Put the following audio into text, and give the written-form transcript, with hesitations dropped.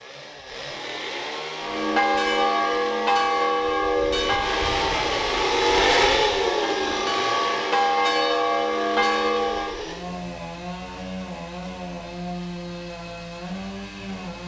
(no speech)